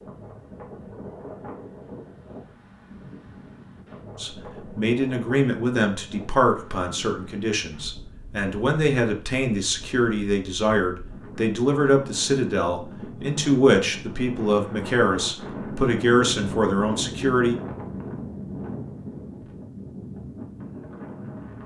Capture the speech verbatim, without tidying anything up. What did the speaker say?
made an agreement with them to depart upon certain conditions. And when they had obtained the security they desired, they delivered up the citadel, into which the people of Machaerus put a garrison for their own security,